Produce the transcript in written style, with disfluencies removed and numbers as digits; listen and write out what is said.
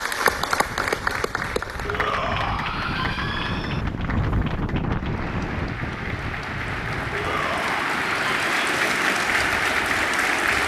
(no speech)